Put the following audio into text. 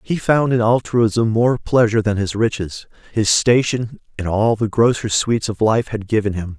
He found in altruism more pleasure than his riches, his station, and all the grosser sweets of life had given him.